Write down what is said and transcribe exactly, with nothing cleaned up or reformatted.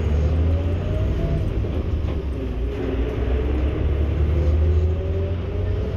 (no speech)